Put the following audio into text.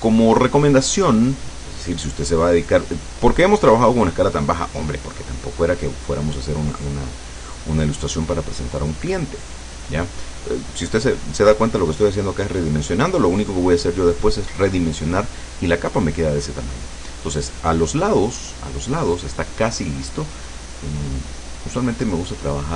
Como recomendación, es decir, si usted se va a dedicar, ¿por qué hemos trabajado con una escala tan baja? Hombre, porque tampoco era que fuéramos a hacer una ilustración para presentar a un cliente, ¿ya? Si usted se da cuenta, lo que estoy haciendo acá es redimensionando. Lo único que voy a hacer yo después es redimensionar y la capa me queda de ese tamaño. Entonces, a los lados está casi listo. Usualmente me gusta trabajar